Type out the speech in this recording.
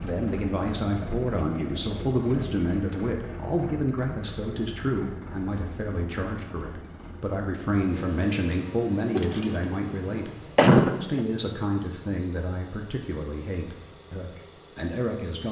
Then they advise I've poured on you, so full of wisdom and of wit, all given gratis, though 'tis true, I might have fairly charged for it. But I refrain from mentioning full many a deed I might relate. Boasting is a kind of thing that I particularly hate. And Eric has gone.